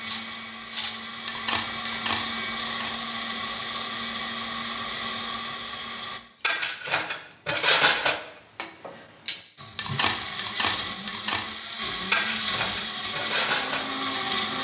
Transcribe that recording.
(no speech)